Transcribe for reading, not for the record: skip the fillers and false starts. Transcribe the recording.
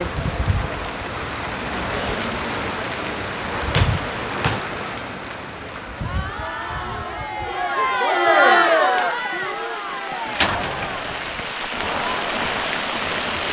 (no speech)